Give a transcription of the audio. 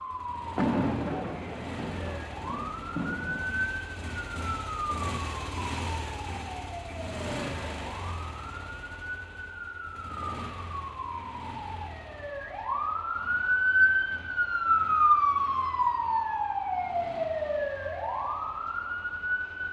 (no speech)